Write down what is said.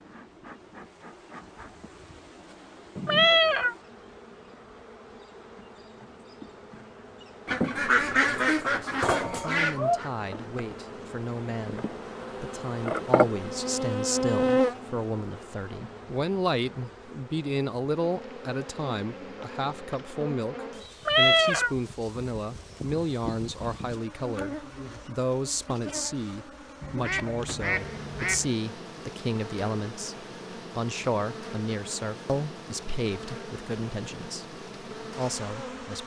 Time and tide wait for no man, but time always stands still for a woman of 30. When light, beat in a little at a time, a half cupful milk, and a teaspoonful vanilla. Mill yarns are highly colored. Those spun at sea, much more so. At sea, the king of the elements. On shore, a near surf is paved with good intentions. Also, as